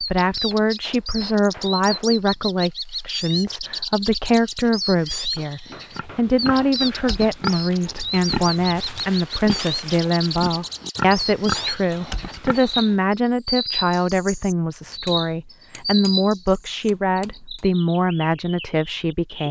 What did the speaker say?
but afterwards she preserved lively recollections of the character of Robespierre, and did not even forget Marie Antoinette and the Princess de Lamballe. Yes, it was true. To this imaginative child everything was a story, and the more books she read, the more imaginative she became.